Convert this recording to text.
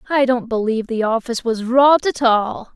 I don't believe the office was robbed at all.